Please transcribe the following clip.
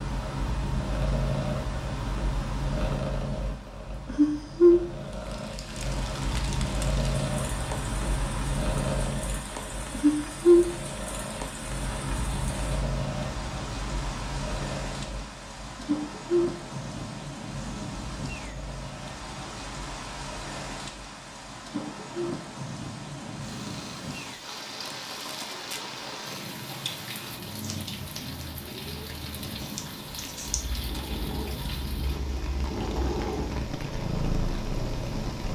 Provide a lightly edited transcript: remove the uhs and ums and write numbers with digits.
(no speech)